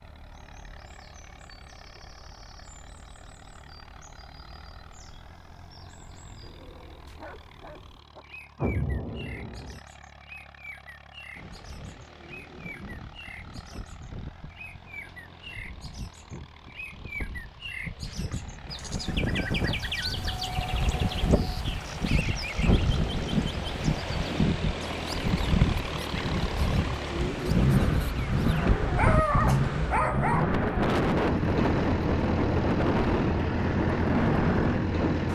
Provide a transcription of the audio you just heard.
(no speech)